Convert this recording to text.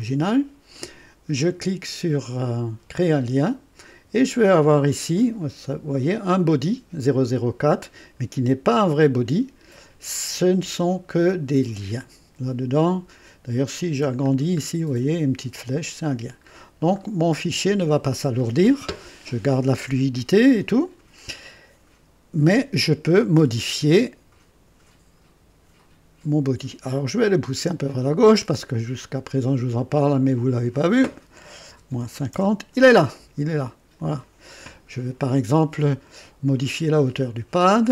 original. Je clique sur créer un lien et je vais avoir ici, vous voyez, un body 004, mais qui n'est pas un vrai body. Ce ne sont que des liens. Là-dedans, d'ailleurs, si j'agrandis ici, vous voyez, une petite flèche, c'est un lien. Donc, mon fichier ne va pas s'alourdir. Je garde la fluidité et tout. Mais je peux modifier mon body. Alors, je vais le pousser un peu vers la gauche, parce que jusqu'à présent, je vous en parle, mais vous ne l'avez pas vu. Moins 50. Il est là. Il est là. Voilà. Je vais, par exemple, modifier la hauteur du pad.